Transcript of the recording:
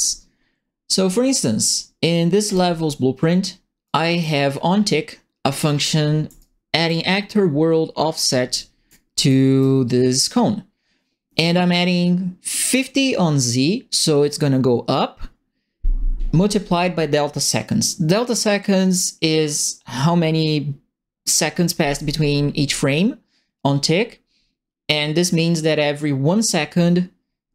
So for instance, in this level's blueprint, I have onTick a function adding actor world offset to this cone. And I'm adding 50 on Z, so it's gonna go up, multiplied by delta seconds. Delta seconds is how many seconds passed between each frame on tick. And this means that every 1 second,